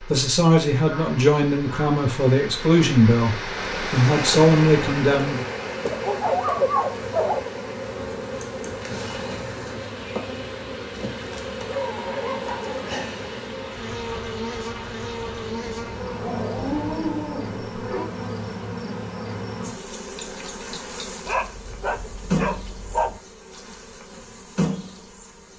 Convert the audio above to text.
The Society had not joined in the clamour for the Exclusion Bill and had solemnly condemned